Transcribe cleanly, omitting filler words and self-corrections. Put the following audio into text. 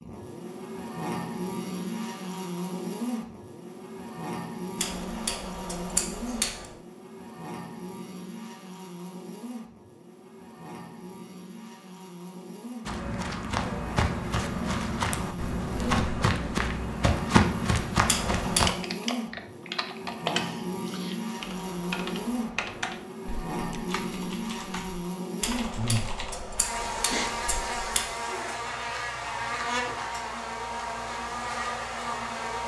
(no speech)